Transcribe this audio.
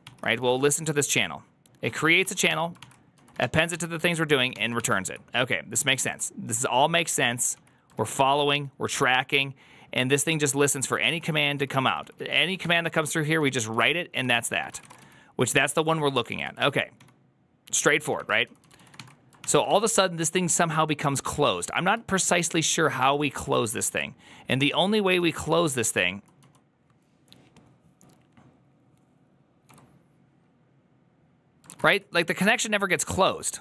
right, will listen to this channel. It creates a channel, appends it to the things we're doing, and returns it. Okay, this makes sense. This all makes sense. We're following, we're tracking, and this thing just listens for any command to come out. Any command that comes through here, we just write it, and that's that. That's the one we're looking at. Okay, straightforward, right? So all of a sudden, this thing somehow becomes closed. I'm not precisely sure how we close this thing. And the only way we close this thing right? Like the connection never gets closed.